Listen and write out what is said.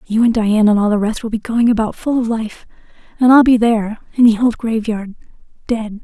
You and Diane and all the rest will be going about full of life, and I'll be there, in the old graveyard, dead.